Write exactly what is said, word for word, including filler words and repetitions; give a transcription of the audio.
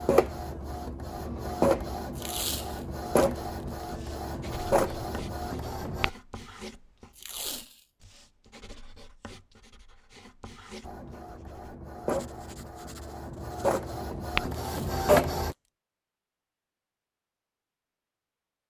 (no speech)